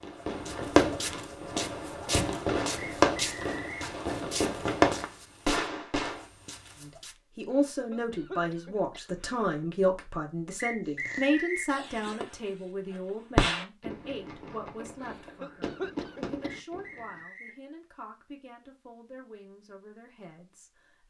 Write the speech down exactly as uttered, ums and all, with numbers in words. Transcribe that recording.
He also noted by his watch the time he occupied in descending. Maiden sat down at table with the old man and ate what was left for her. In a short while, the hen and cock began to fold their wings over their heads,